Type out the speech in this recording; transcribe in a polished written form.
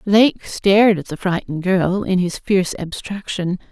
Lake stared at the frightened girl in his fierce abstraction,